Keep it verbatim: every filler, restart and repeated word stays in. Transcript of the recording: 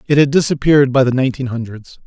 It had disappeared by the nineteen hundreds.